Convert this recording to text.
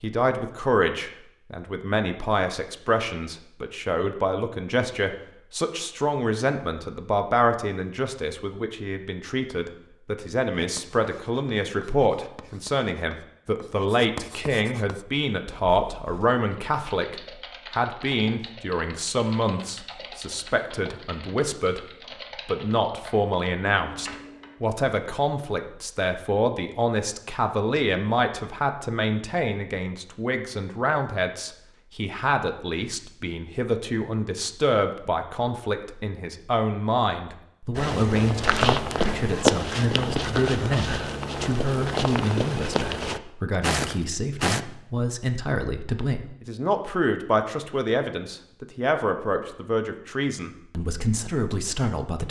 He died with courage, and with many pious expressions, but showed, by look and gesture, such strong resentment at the barbarity and injustice with which he had been treated, that his enemies spread a calumnious report concerning him, that the late king had been at heart a Roman Catholic, had been, during some months, suspected and whispered, but not formally announced. Whatever conflicts, therefore, the honest Cavalier might have had to maintain against Whigs and Roundheads, he had at least been hitherto undisturbed by conflict in his own mind. The well-arranged talk pictured itself in the most vivid manner to her who, in one respect, regarding the key's safety, was entirely to blame. It is not proved by trustworthy evidence that he ever approached the verge of treason, and was considerably startled by the